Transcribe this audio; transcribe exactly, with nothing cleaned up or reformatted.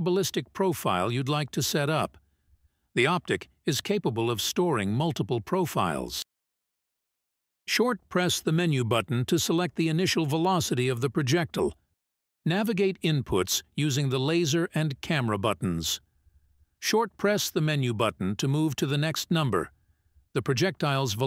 ballistic profile you'd like to set up. The optic is capable of storing multiple profiles. Short press the menu button to select the initial velocity of the projectile. Navigate inputs using the laser and camera buttons. Short press the menu button to move to the next number. The projectile's velocity